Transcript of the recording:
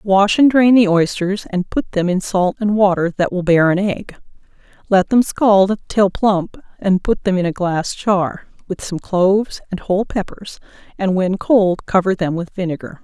Wash and drain the oysters and put them in salt and water that will bear an egg. Let them scald till plump and put them in a glass jar with some cloves and whole peppers, and when cold, cover them with vinegar.